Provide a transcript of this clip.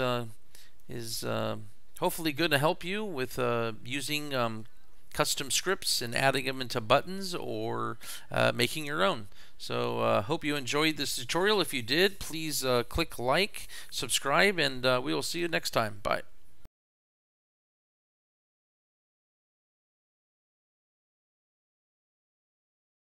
is hopefully going to help you with using custom scripts and adding them into buttons or making your own. So hope you enjoyed this tutorial. If you did, please click like, subscribe, and we will see you next time. Bye.